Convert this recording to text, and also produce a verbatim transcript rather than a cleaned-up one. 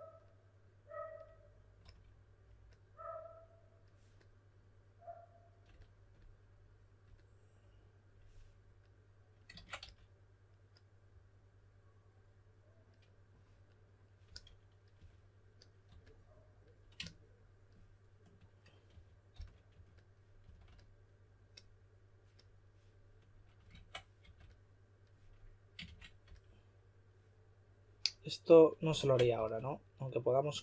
Esto no se lo haría ahora, ¿no? Aunque podamos